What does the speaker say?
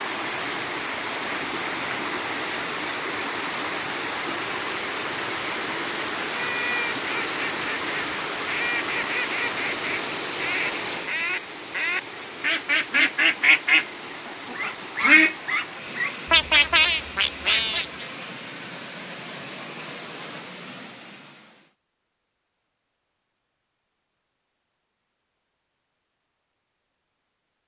(no speech)